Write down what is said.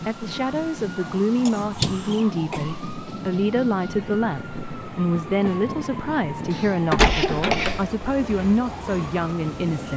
As the shadows of the gloomy March evening deepened, Alida lighted the lamp, and was then a little surprised to hear a knock at the door. "I suppose you are not so young and innocent,"